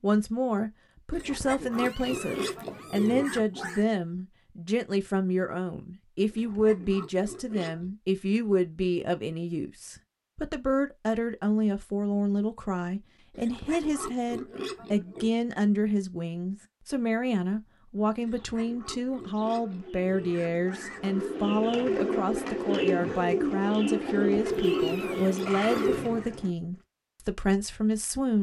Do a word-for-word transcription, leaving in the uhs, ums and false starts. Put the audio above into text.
Once more, put yourself in their places, and then judge them gently from your own, if you would be just to them, if you would be of any use." But the bird uttered only a forlorn little cry, and hid his head again under his wings. So Mariana, walking between two halberdiers and followed across the courtyard by crowds of curious people, was led before the king. The prince from his swoon